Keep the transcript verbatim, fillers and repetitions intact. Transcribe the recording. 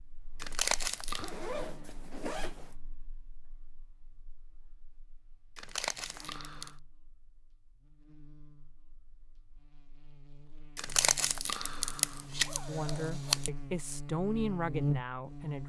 Wonder. Estonian rugged now, and a